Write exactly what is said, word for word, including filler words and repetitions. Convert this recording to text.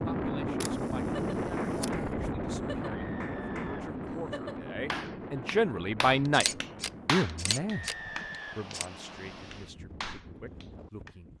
Populations quite usually disappearing on the verge of quarter day, and generally by night. Dear man, remonstrated Mister Pickwick, looking